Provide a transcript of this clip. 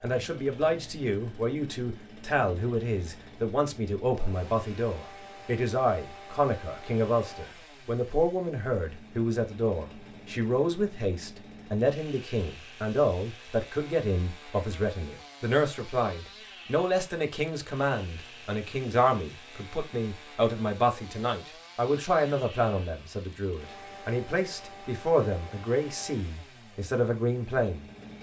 and I should be obliged to you were you to tell who it is that wants me to open my bothy door. It is I, Connachar, King of Ulster." When the poor woman heard who was at the door, she rose with haste and let in the king and all that could get in of his retinue. The nurse replied, "No less than a king's command and a king's army could put me out of my bothy tonight." "I will try another plan on them," said the Druid, and he placed before them a grey sea instead of a green plain.